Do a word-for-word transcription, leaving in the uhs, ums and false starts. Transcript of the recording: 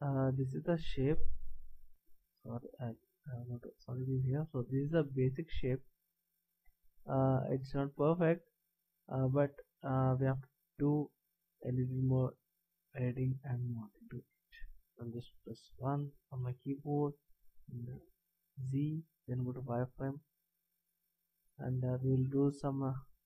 uh, this is the shape. Sorry, I, I want to solve this here. So this is the basic shape. Uh, it's not perfect, uh, but uh, we have to do a little more editing and modding to it. I'll just press one on my keyboard, and Z, then go to wireframe, and uh, we'll do some uh,